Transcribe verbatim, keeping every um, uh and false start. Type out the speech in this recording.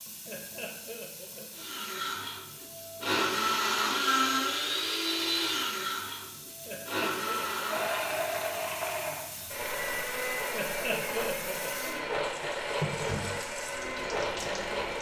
(no speech)